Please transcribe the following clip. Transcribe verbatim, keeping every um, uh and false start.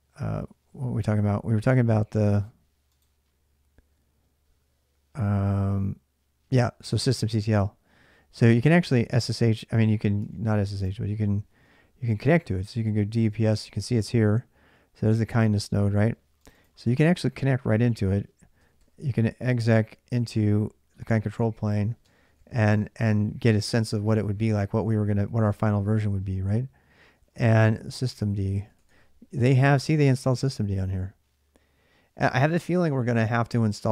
uh, what were we talking about? We were talking about the, um, yeah, so systemctl. So you can actually S S H, I mean, you can, not S S H, but you can, you can connect to it. So you can go D U P S, you can see it's here. So there's the kindness node, right? So you can actually connect right into it. You can exec into the kind control plane and, and get a sense of what it would be like, what we were going to, what our final version would be, right? And systemd, they have, see, they installed systemd on here. I have a feeling we're going to have to install